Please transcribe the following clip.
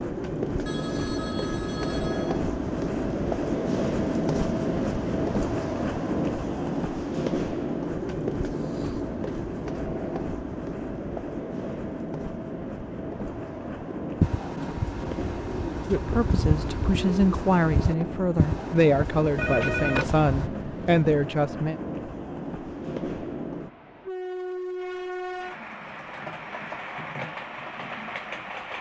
Your purpose is to push his inquiries any further. They are colored by the same sun, and they're just meant.